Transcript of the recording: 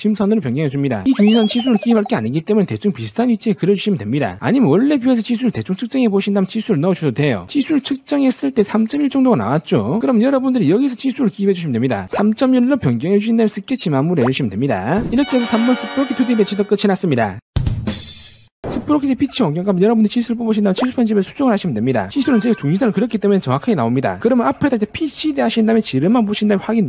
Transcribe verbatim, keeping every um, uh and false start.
심선으로 변경해줍니다. 이 중에서는 치수를 기입할 게 아니기 때문에 대충 비슷한 위치에 그려주시면 됩니다. 아니면 원래 뷰에서 치수를 대충 측정해 보신다면 치수를 넣어주셔도 돼요. 치수를 측정했을 때 삼 점 일 정도가 나왔죠. 그럼 여러분들이 여기서 치수를 기입해 주시면 됩니다. 삼 점 일로 변경해 주신 다음에 스케치 마무리 해주시면 됩니다. 이렇게 해서 삼 번 스프로켓 투디 배치도 끝이 났습니다. 스프로켓의 피치 원경값은 여러분들이 치수를 뽑으신 다음 치수 편집에 수정을 하시면 됩니다. 치수는 제가 중위선을 그렸기 때문에 정확하게 나옵니다. 그러면 앞에다 이제 피치디 하신 다음에 지름만 보신 다음에 확인